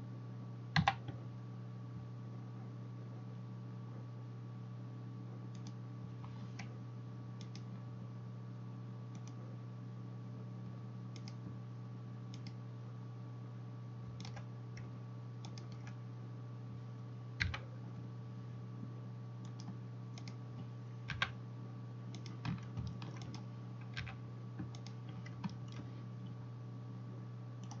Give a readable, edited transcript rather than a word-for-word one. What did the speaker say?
(no speech)